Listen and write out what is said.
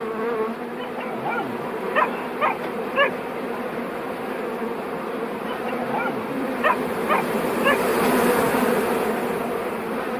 (no speech)